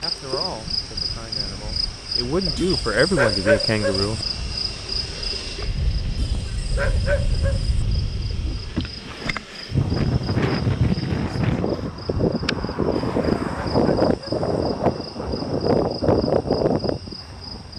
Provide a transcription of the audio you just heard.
After all, said the kind animal, it wouldn't do for everyone to be a kangaroo.